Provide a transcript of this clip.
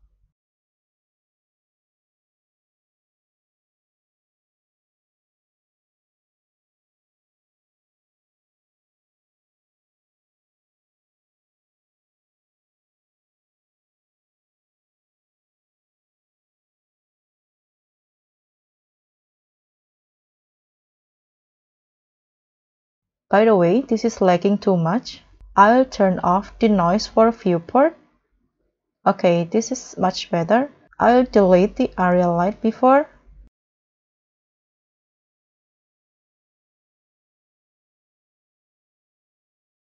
By the way, this is lagging too much. I'll turn off the noise for viewport. Okay, this is much better. I'll delete the area light before.